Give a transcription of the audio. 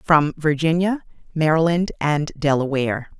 from Virginia, Maryland, and Delaware.